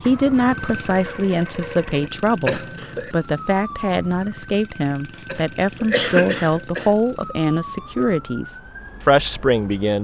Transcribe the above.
He did not precisely anticipate trouble, but the fact had not escaped him that Ephraim still held the whole of Anna's securities. Fresh spring began